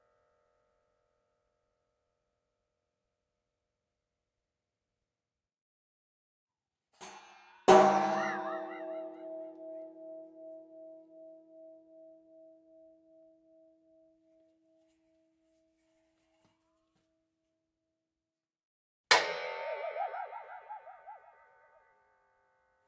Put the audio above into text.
(no speech)